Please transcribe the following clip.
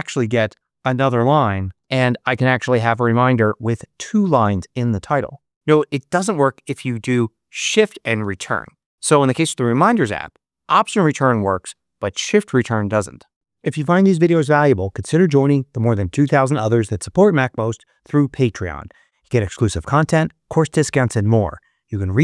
actually get another line, and I can actually have a reminder with 2 lines in the title. Note, it doesn't work if you do shift and return. So in the case of the Reminders app, option return works, but shift return doesn't. If you find these videos valuable, consider joining the more than 2,000 others that support MacMost through Patreon. You get exclusive content, course discounts, and more. You can read